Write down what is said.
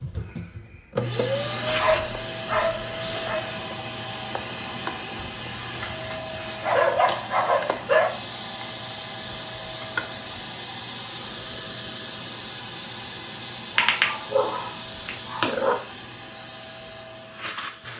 (no speech)